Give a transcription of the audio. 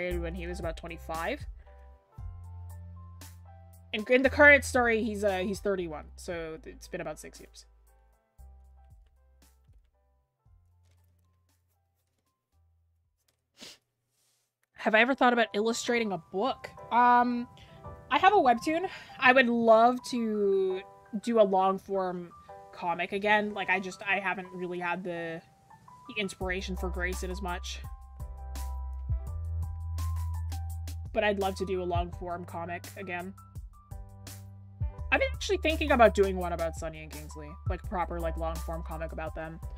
when he was about 25. And in the current story, he's 31, so it's been about 6 years. Have I ever thought about illustrating a book? I have a webtoon. I would love to do a long-form comic again. Like, I haven't really had the inspiration for Grayson as much. But I'd love to do a long-form comic again. I've been actually thinking about doing one about Sunny and Kingsley. Like, proper, like, long-form comic about them.